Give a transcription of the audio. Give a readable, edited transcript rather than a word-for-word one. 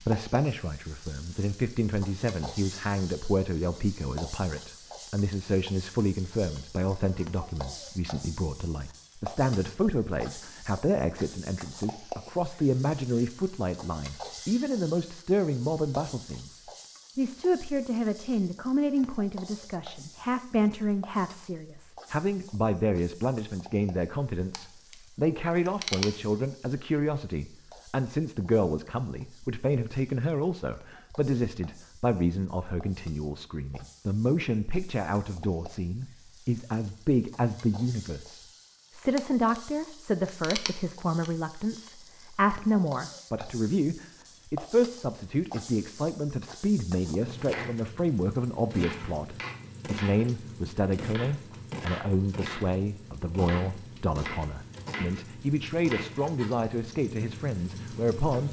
But a Spanish writer affirmed that in 1527 he was hanged at Puerto del Pico as a pirate, and this assertion is fully confirmed by authentic documents recently brought to light. The standard photoplays have their exits and entrances across the imaginary footlight line, even in the most stirring mob and battle scenes. These two appeared to have attained the culminating point of a discussion, half bantering, half serious. Having, by various blandishments, gained their confidence, they carried off one with children as a curiosity, and since the girl was comely, would fain have taken her also, but desisted by reason of her continual screaming. The motion picture out-of-door scene is as big as the universe. "Citizen Doctor," said the first with his former reluctance, "ask no more." But to review, its first substitute is the excitement of speed mania stretched from the framework of an obvious plot. Its name was Stadacone, and it owned the sway of the royal Donnacona. He betrayed a strong desire to escape to his friends, whereupon